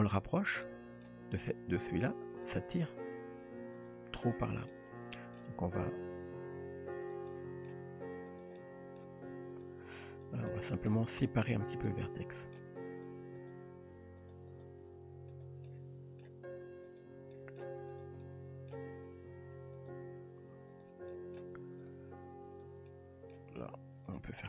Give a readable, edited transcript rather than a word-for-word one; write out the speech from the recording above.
On le rapproche de celui-là, ça tire trop par là. Donc on va simplement séparer un petit peu le vertex. Là, on peut faire